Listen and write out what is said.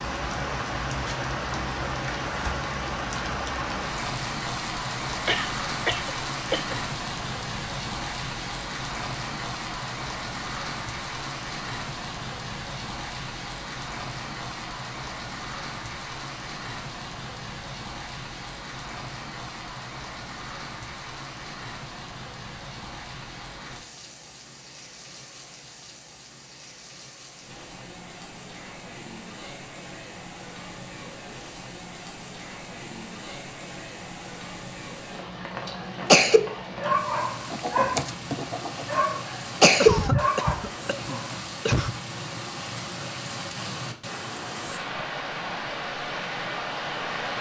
(no speech)